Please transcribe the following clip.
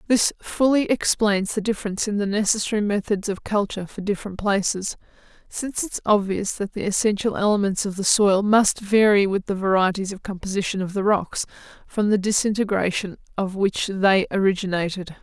This fully explains the difference in the necessary methods of culture for different places, since it's obvious that the essential elements of the soil must vary with the varieties of composition of the rocks, from the disintegration of which they originated.